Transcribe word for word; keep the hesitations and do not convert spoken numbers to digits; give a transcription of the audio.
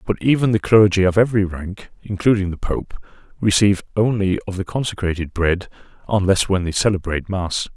But even the clergy of every rank, including the Pope, receive only of the consecrated bread, unless when they celebrate Mass.